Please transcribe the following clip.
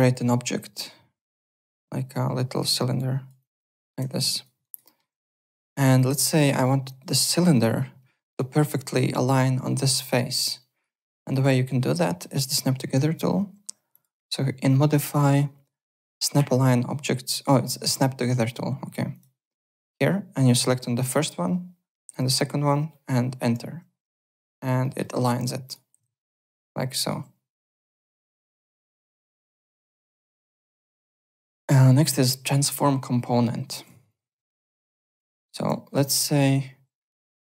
create an object like a little cylinder like this. And let's say I want the cylinder to perfectly align on this face. And the way you can do that is the Snap Together tool. So in Modify, Snap Align Objects, it's a Snap Together tool, okay. Here, and you select on the first one and the second one and enter. And it aligns it, like so. Next is Transform Component. So let's say